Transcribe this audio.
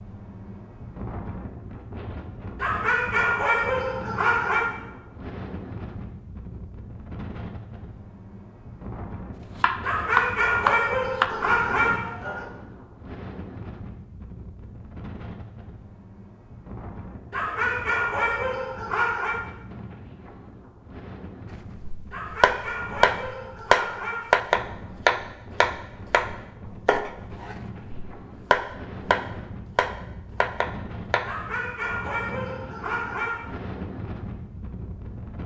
(no speech)